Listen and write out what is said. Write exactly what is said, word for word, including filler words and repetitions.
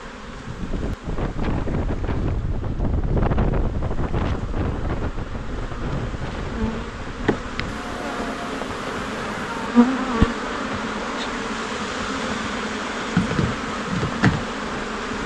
(no speech)